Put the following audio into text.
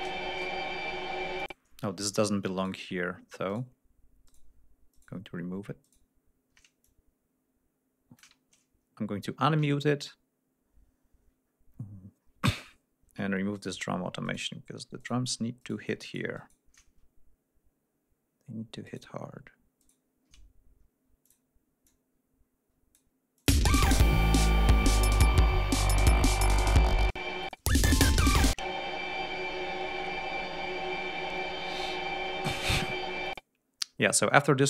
Oh, this doesn't belong here, though. Going to remove it. I'm going to unmute it and remove this drum automation because the drums need to hit here. They need to hit hard. Yeah, so after this